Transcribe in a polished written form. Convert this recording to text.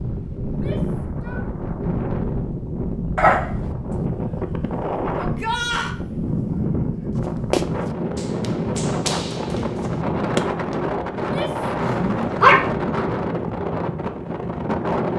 (no speech)